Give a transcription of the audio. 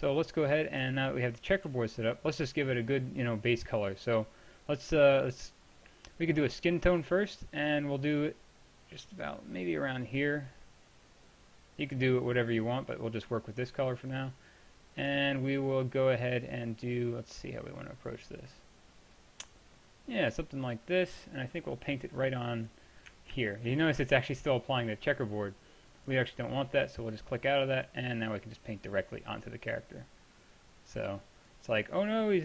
So let's go ahead, and now that we have the checkerboard set up, let's just give it a good, base color. So we could do a skin tone first, and we'll do it just about maybe around here. You can do it whatever you want, but we'll just work with this color for now. And we will go ahead and do, let's see how we want to approach this. Yeah, something like this, and I think we'll paint it right on here. You notice it's actually still applying the checkerboard. We actually don't want that, so we'll just click out of that, and now we can just paint directly onto the character. So it's like, oh no,